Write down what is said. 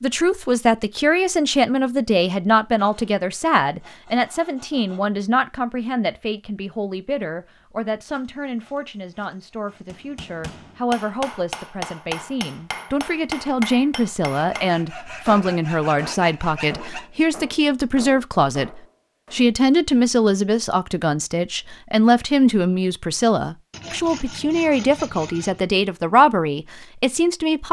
The truth was that the curious enchantment of the day had not been altogether sad, and at 17 one does not comprehend that fate can be wholly bitter, or that some turn in fortune is not in store for the future, however hopeless the present may seem. Don't forget to tell Jane, Priscilla, and, fumbling in her large side pocket, here's the key of the preserve closet. She attended to Miss Elizabeth's octagon stitch, and left him to amuse Priscilla. Actual pecuniary difficulties at the date of the robbery, it seems to me